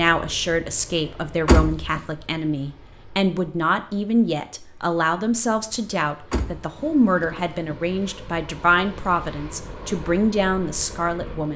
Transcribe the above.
now assured escape of their Roman Catholic enemy, and would not even yet allow themselves to doubt that the whole murder had been arranged by divine providence to bring down the Scarlet Woman.